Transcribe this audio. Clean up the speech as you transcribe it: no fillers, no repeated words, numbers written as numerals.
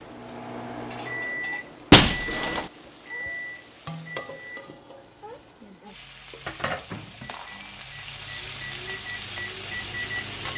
(no speech)